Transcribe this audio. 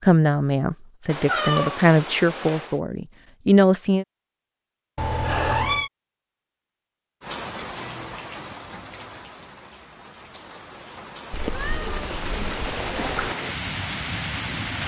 "Come now, ma'am," said Dixon with a kind of cheerful authority. "You know, seeing..."